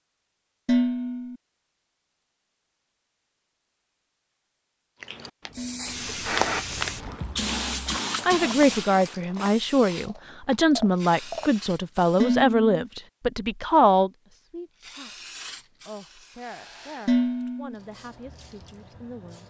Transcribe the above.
I have a great regard for him, I assure you. A gentleman-like, good sort of fellow as ever lived. But to be called a sweet cat! Oh, Sarah, one of the happiest creatures in the world.